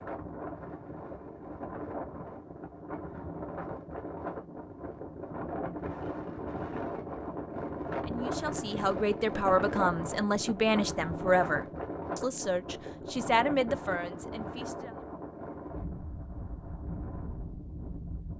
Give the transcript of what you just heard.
And you shall see how great their power becomes unless you banish them forever. Useless search, she sat amid the ferns and feasted on